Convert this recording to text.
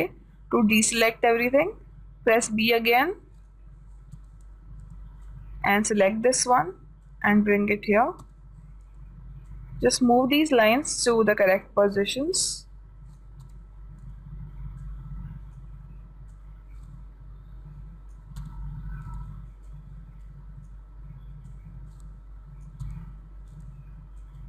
To deselect everything, press B again and select this one and bring it here. Just move these lines to the correct positions.